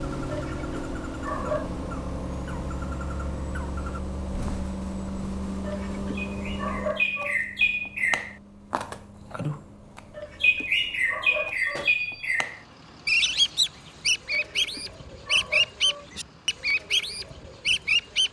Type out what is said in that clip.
(no speech)